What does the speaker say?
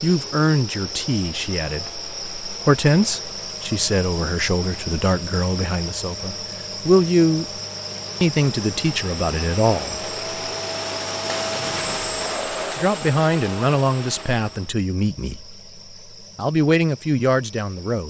You've earned your tea," she added. "Hortense," she said over her shoulder to the dark girl behind the sofa, "will you say anything to the teacher about it at all? Drop behind and run along this path until you meet me. I'll be waiting a few yards down the road.